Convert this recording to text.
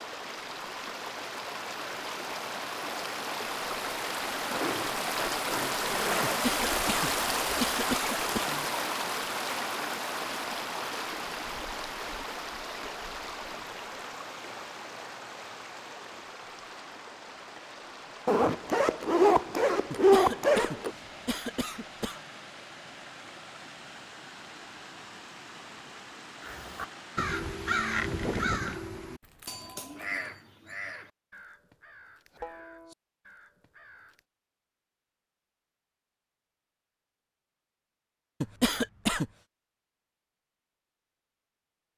(no speech)